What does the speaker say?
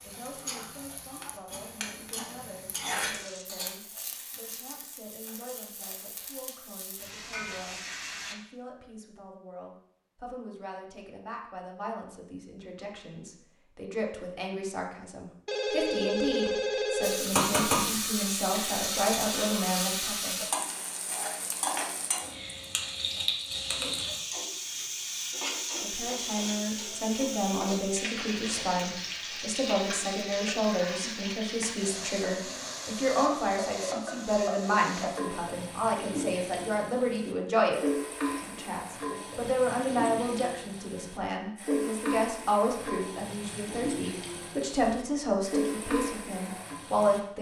Adults may finish basketball and meet with others after the day, but cannot sit and enjoy themselves like two old cronies at the playground and feel at peace with all the world. Puffin was rather taken aback by the violence of these interjections. They dripped with angry sarcasm. 50, indeed, said the Major, thinking to himself that a dried-out little man like Puffin. The paratimer centered them on the base of the creature's spine, just above its secondary shoulders, and carefully squeezed the trigger. If your own fireside suits you better than mine, Captain Puffin, all I can say is that you're at liberty to enjoy it. Chats. But there were undeniable objections to this plan, because the guest always proved unusually thirsty, which tempted his host to keep pace with him, while if they